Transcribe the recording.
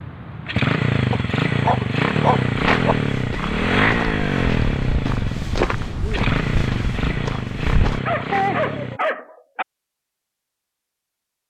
(no speech)